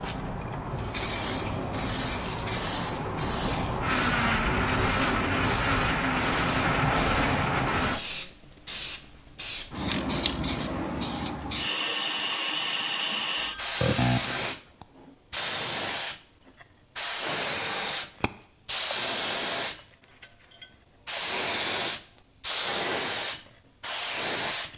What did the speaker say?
(no speech)